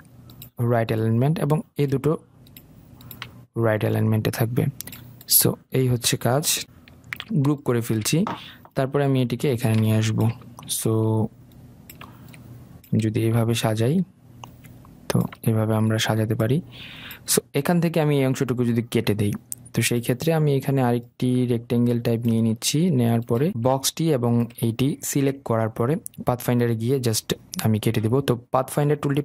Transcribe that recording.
Right alignment এবং এই দুটো রাইট অ্যালাইনমেন্টে থাকবে। সো এই হচ্ছে কাজ, গ্রুপ করে ফেলছি। তারপরে আমি এটিকে এখানে নিয়ে আসব। সো যদি এভাবে সাজাই তো এভাবে আমরা সাজাতে পারি। সো এখান থেকে আমি এই অংশটুকু যদি কেটে দেই তো সেই ক্ষেত্রে আমি এখানে আরেকটি রেক্টেঙ্গেল টাইপ নিয়ে নিচ্ছি। নেওয়ার পরে বক্সটি এবং এইটি সিলেক্ট করার পরে পাথফাইন্ডারে গিয়ে জাস্ট আমি কেটে দেবো। তো পাথফাইন্ডার টুলটি